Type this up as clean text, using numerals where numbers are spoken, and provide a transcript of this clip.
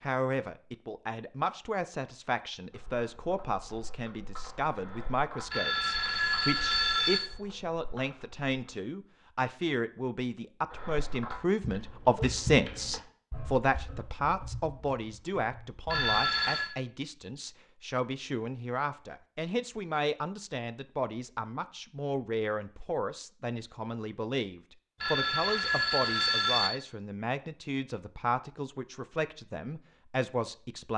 However, it will add much to our satisfaction if those corpuscles can be discovered with microscopes, which, if we shall at length attain to, I fear it will be the utmost improvement of this sense, for that the parts of bodies do act upon light at a distance shall be shewn hereafter, and hence we may understand that bodies are much more rare and porous than is commonly believed. For the colours of bodies arise from the magnitudes of the particles which reflect them, as was explained